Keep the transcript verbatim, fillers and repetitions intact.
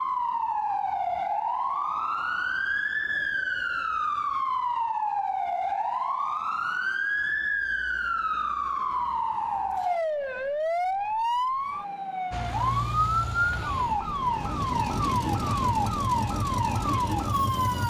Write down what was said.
(no speech)